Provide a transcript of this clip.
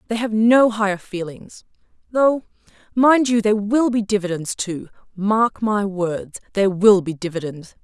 They have no higher feelings. Though, mind you, there will be dividends too. Mark my words, there will be dividends.